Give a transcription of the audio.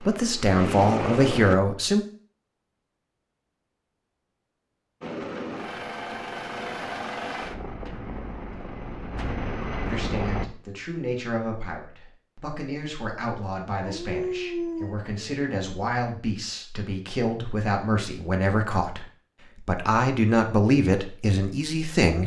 But this downfall of a hero simply understand the true nature of a pirate. Buccaneers were outlawed by the Spanish and were considered as wild beasts to be killed without mercy whenever caught. But I do not believe it is an easy thing